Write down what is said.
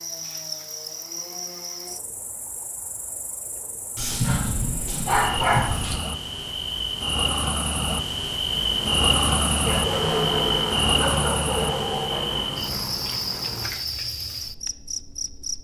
(no speech)